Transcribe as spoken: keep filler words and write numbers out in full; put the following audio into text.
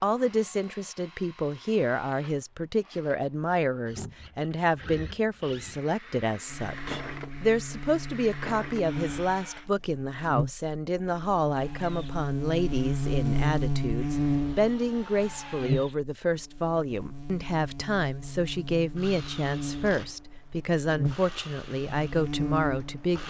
All the disinterested people here are his particular admirers and have been carefully selected as such. There's supposed to be a copy of his last book in the house, and in the hall I come upon ladies in attitudes, bending gracefully over the first volume. I didn't have time, so she gave me a chance first, because unfortunately I go tomorrow to Big